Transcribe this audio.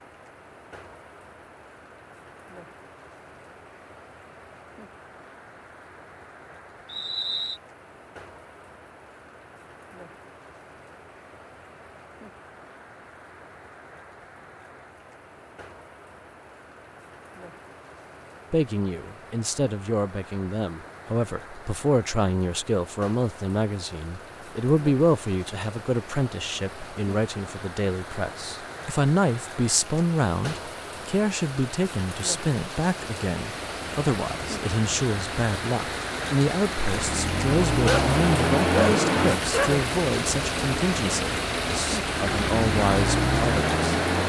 Begging you, instead of your begging them. However, before trying your skill for a monthly magazine, it would be well for you to have a good apprenticeship in writing for the daily press. If a knife be spun round, care should be taken to spin it back again, otherwise it ensures bad luck. In the outposts, drills will find the right-sized clips to avoid such contingency. This of an all-wise Providence.